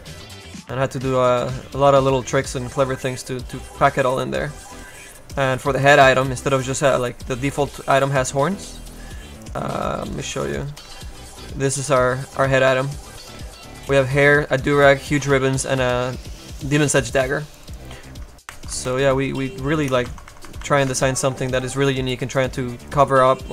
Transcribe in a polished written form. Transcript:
and had to do a lot of little tricks and clever things to pack it all in there. And for the head item, instead of just like the default item has horns, let me show you. This is our head item. We have hair, a durag, huge ribbons, and a Demon's Edge dagger. So yeah, we really like try and design something that is really unique and trying to cover up